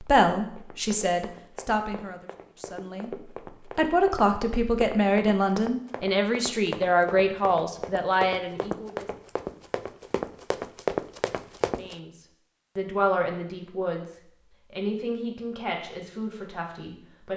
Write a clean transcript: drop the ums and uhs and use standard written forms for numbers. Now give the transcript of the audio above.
"Belle," she said, stopping her other speech suddenly, "at what o'clock do people get married in London?" "In every street there are great halls that lie at an equal distance James, the dweller in the deep woods. Anything he can catch is food for Tufty, but